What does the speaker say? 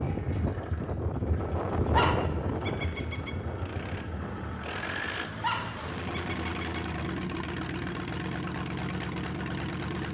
(no speech)